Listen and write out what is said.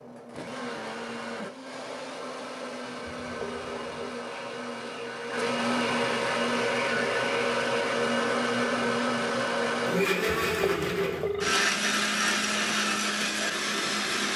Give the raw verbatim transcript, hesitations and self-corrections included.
(no speech)